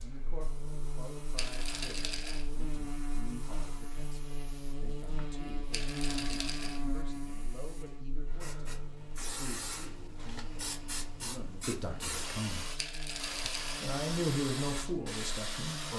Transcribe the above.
Unicorn followed by Good doctor. I knew he was no fool, this doctor.